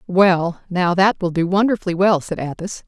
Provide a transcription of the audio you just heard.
"Well, now that will do wonderfully well," said Athos.